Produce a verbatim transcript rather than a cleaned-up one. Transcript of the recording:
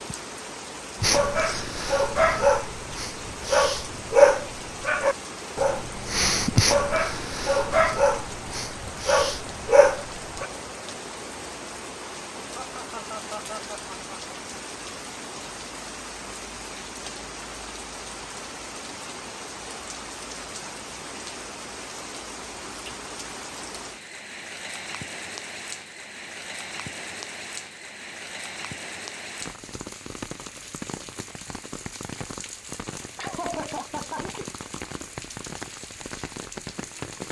(no speech)